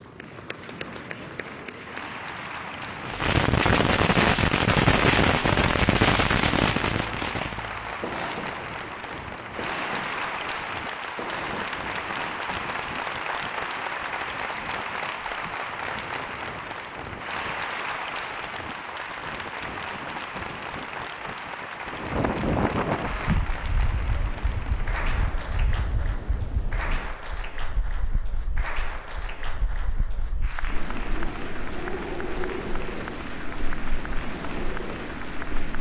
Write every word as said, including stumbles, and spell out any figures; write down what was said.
(no speech)